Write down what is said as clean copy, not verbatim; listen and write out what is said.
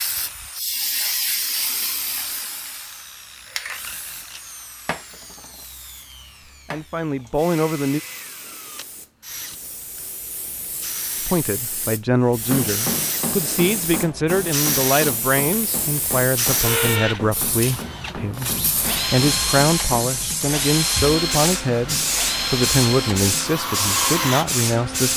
And finally, bowling over the new... Appointed by General Ginger. Could seeds be considered in the light of brains? Inquired the Pumpkinhead abruptly. And his crown polished and again sewed upon his head, so the Tin Woodman insisted he should not renounce this